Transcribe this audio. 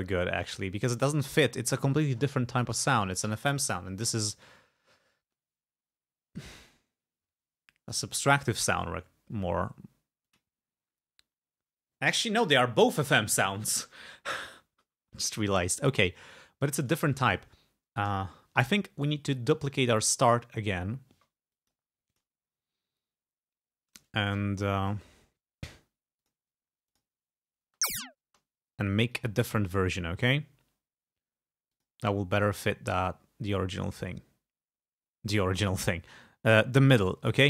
good, actually, because it doesn't fit. It's a completely different type of sound. It's an FM sound, and this is a subtractive sound, more. Actually, no, they are both FM sounds. Just realized. Okay, but it's a different type. I think we need to duplicate our start again. And make a different version, okay? That will better fit the original thing. The middle, okay?